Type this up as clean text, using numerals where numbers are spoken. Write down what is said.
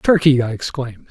"Turkey!" I exclaimed.